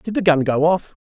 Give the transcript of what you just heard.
Did the gun go off?